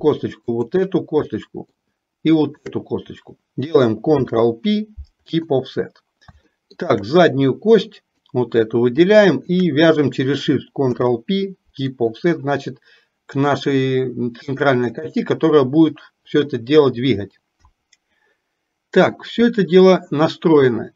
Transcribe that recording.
косточку, вот эту косточку и вот эту косточку. Делаем Ctrl-P, Keep Offset. Так, заднюю кость, вот эту выделяем и вяжем через Shift, Ctrl-P, Keep Offset, значит, к нашей центральной кости, которая будет все это дело двигать. Так, все это дело настроено.